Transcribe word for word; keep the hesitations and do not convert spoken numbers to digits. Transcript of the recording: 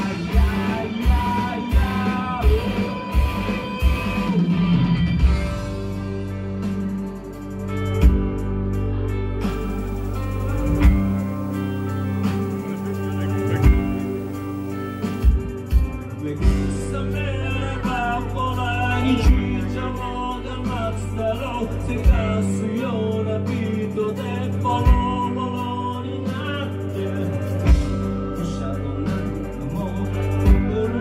(no speech)